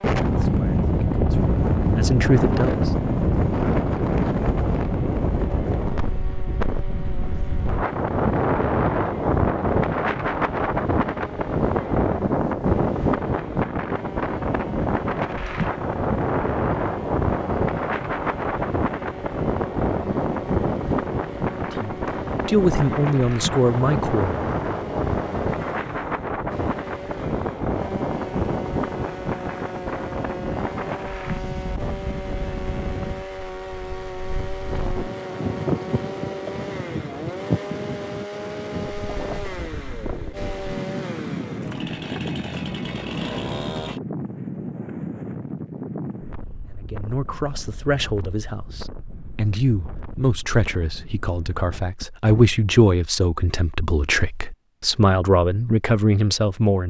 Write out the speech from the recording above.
That's why I think it comes from. As in truth it does. Deal with him only on the score of my quarrel. And again, nor cross the threshold of his house. And you, most treacherous, he called to Carfax, I wish you joy of so contemptible a trick, smiled Robin, recovering himself more and